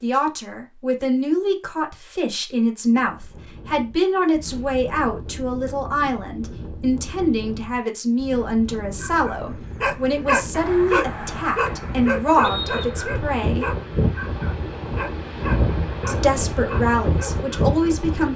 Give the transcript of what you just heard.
The Otter, with a newly caught fish in its mouth, had been on its way out to a little island, intending to have its meal under a sallow, when it was suddenly attacked and robbed of its prey. Desperate rallies, which always become